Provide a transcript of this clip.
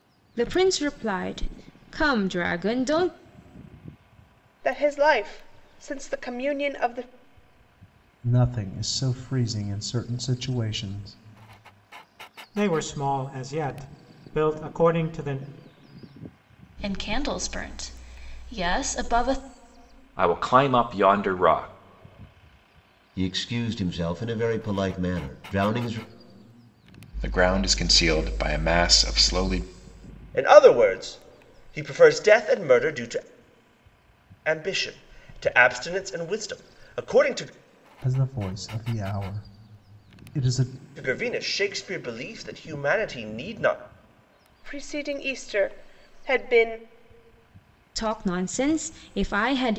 The Prince replied, "Come, Dragon, don't..." That his life, since the communion of the... Nothing is so freezing in certain situations. They were small as yet, built according to the... And candles burnt. Yes, above a... I will climb up yonder rock. He excused himself in a very polite manner, drowning his... The ground is concealed by a mass of slowly... In other words, he prefers death and murder due to ambition, to abstinence and wisdom, according to... As the voice of the hour. It is a... To Gervinus, Shakespeare believes that humanity need not... Preceding Easter had been... Talk nonsense. If I had...